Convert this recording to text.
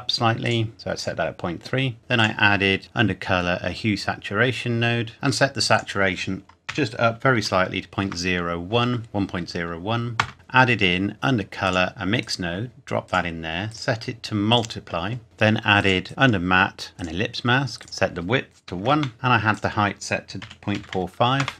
slightly, so I set that at 0.3. Then I added under color a hue saturation node and set the saturation just up very slightly to 1.01. Added in under color a mix node, drop that in there, set it to multiply, then added under matte an ellipse mask, set the width to 1, and I had the height set to 0.45.